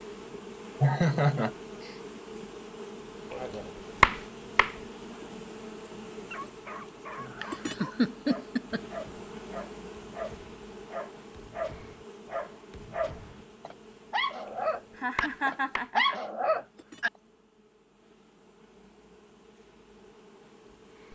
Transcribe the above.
(no speech)